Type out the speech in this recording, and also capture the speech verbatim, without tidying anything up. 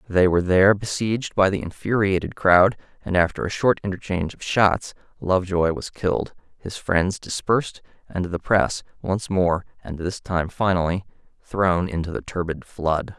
They were there, besieged by the infuriated crowd, and after a short interchange of shots, Lovejoy was killed. His friends dispersed, and the press, once more, and this time finally, thrown into the turbid flood.